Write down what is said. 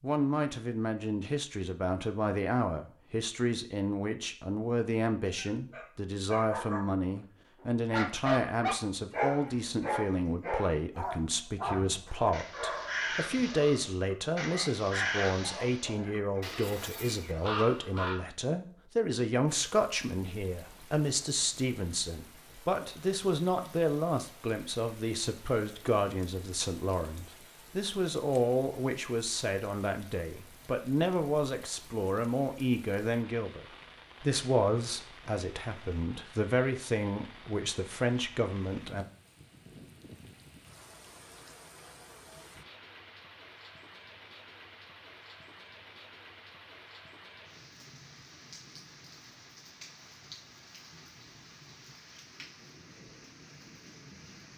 One might have imagined histories about her by the hour, histories in which unworthy ambition, the desire for money, and an entire absence of all decent feeling would play a conspicuous part. A few days later, Mrs. Osborne's 18-year-old daughter Isabel wrote in a letter, "There is a young Scotchman here, a Mr. Stevenson." But this was not their last glimpse of the supposed guardians of the St. Lawrence. This was all which was said on that day, but never was explorer more eager than Gilbert. This was, as it happened, the very thing which the French government